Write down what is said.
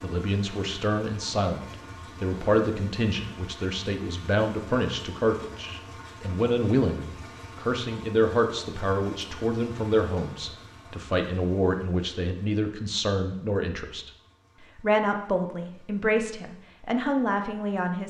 The Libyans were stern and silent. They were part of the contingent which their state was bound to furnish to Carthage, and went unwillingly, cursing in their hearts the power which tore them from their homes, to fight in a war in which they had neither concern nor interest. Ran up boldly, embraced him, and hung laughingly on his